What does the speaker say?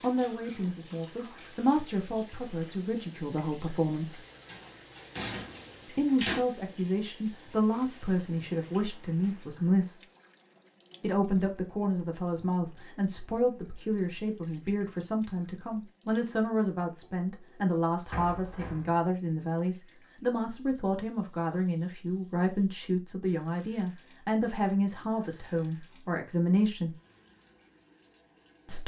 On their way to Mrs. Walters, the master thought proper to ridicule the whole performance. In his self-accusation, the last person he should have wished to meet was Mliss. It opened up the corners of the fellow's mouth, and spoiled the peculiar shape of his beard for some time to come. When the summer was about spent, and the last harvest had been gathered in the valleys, the master bethought him of gathering in a few ripened shoots of the young idea, and of having his harvest home, or examination.